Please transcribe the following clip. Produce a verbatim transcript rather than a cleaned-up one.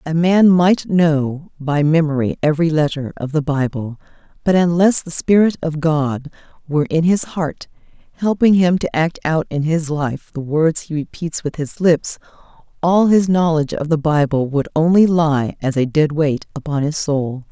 A man might know by memory every letter of the Bible, but unless the Spirit of God were in his heart, helping him to act out in his life the words he repeats with his lips, all his knowledge of the Bible would only lie as a dead weight upon his soul.